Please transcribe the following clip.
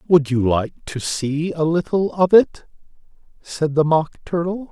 "Would you like to see a little of it?" said the Mock Turtle.